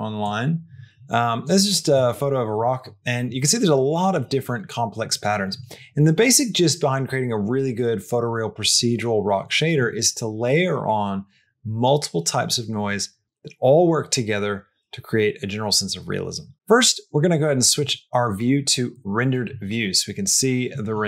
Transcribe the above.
online. This is just a photo of a rock, and you can see there's a lot of different complex patterns. And the basic gist behind creating a really good photoreal procedural rock shader is to layer on multiple types of noise that all work together to create a general sense of realism. First, we're going to go ahead and switch our view to rendered view so we can see the